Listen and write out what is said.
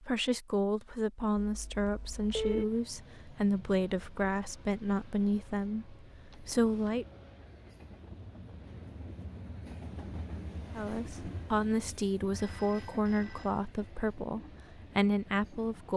Precious gold was upon the stirrups and shoes, and the blade of grass bent not beneath them. So light on the steed was a 4-cornered cloth of purple, and an apple of gold